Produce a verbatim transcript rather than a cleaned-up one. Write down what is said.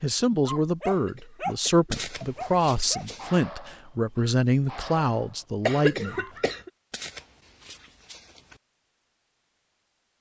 His symbols were the bird, the serpent, the cross, and the flint, representing the clouds, the lightning,